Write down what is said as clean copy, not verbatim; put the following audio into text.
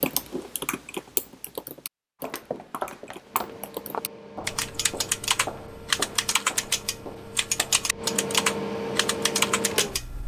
(no speech)